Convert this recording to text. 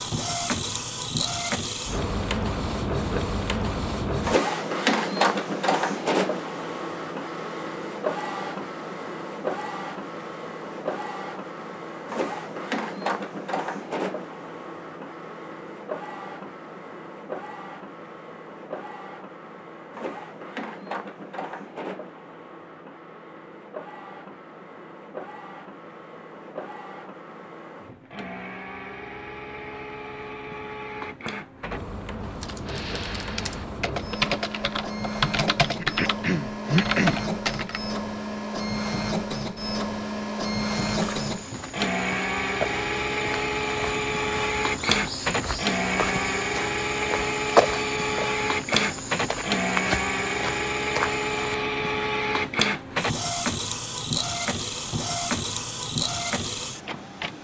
(no speech)